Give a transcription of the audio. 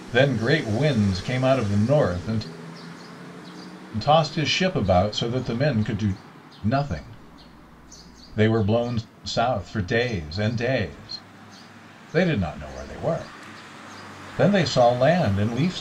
Then great winds came out of the north and tossed his ship about so that the men could do nothing. They were blown south for days and days. They did not know where they were. Then they saw land and leaf